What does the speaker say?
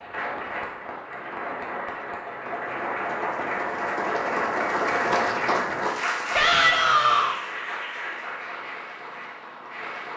Got him!